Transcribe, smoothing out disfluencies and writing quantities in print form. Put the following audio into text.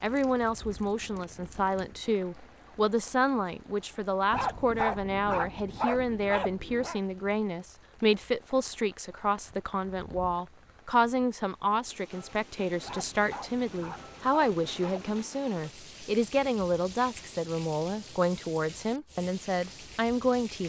Everyone else was motionless and silent too, while the sunlight, which for the last quarter of an hour had here and there been piercing the grayness, made fitful streaks across the convent wall, causing some awe-stricken spectators to start timidly. "How I wish you had come sooner! It is getting a little dusk," said Romola, going towards him, and then said, "I am going, Tito.